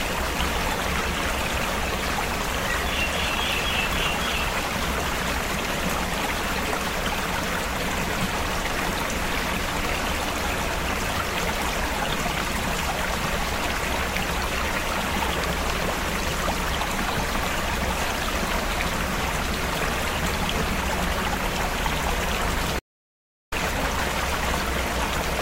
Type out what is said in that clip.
(no speech)